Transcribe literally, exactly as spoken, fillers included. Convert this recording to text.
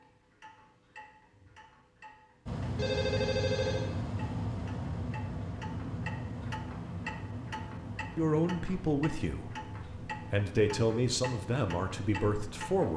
Your own people with you, and they tell me some of them are to be birthed forward.